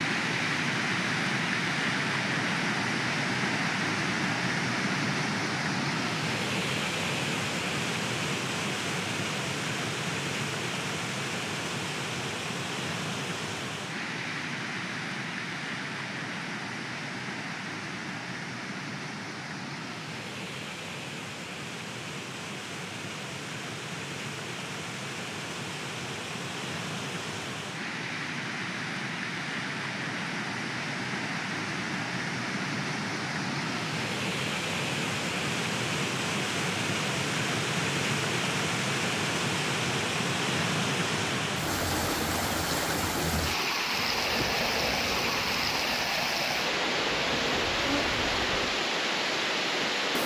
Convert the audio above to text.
(no speech)